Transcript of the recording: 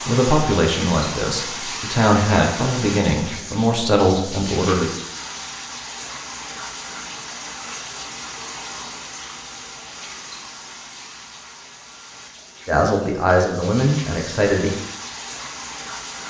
With a population like this, the town had, from the beginning, a more settled and orderly dazzled the eyes of the women and excited the